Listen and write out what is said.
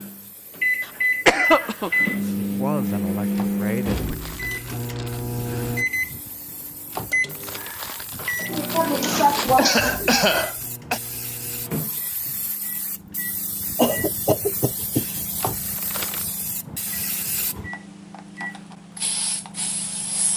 Was an electric rated.